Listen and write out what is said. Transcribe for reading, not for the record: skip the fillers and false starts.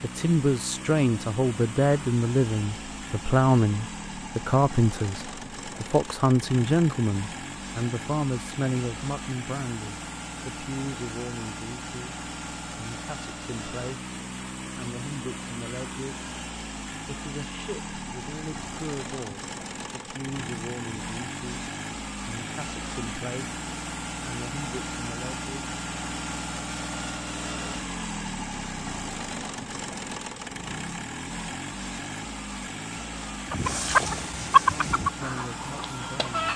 The timbers strain to hold the dead and the living, the ploughmen, the carpenters, the fox-hunting gentlemen, and the farmers smelling of mutton brandy, the pews are warming greases, and the cassocks in place, and the hymn books on the ledges. It is a ship with all its crew aboard, the pews are warming greases, and the cassocks in place, and the hymn books on the ledges.